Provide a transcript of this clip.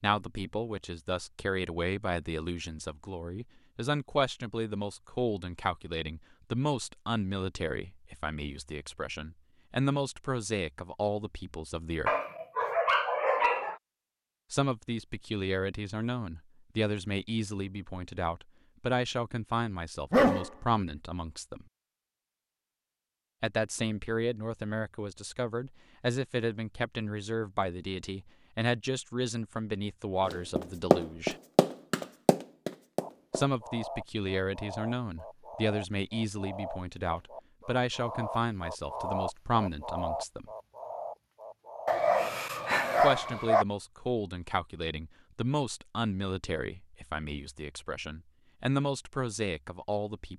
Now the people, which is thus carried away by the illusions of glory, is unquestionably the most cold and calculating, the most unmilitary, if I may use the expression, and the most prosaic of all the peoples of the earth. Some of these peculiarities are known, the others may easily be pointed out, but I shall confine myself to the most prominent amongst them. At that same period, North America was discovered, as if it had been kept in reserve by the deity, and had just risen from beneath the waters of the deluge. Some of these peculiarities are known, the others may easily be pointed out, but I shall confine myself to the most prominent amongst them. Questionably the most cold and calculating, the most unmilitary, if I may use the expression, and the most prosaic of all the people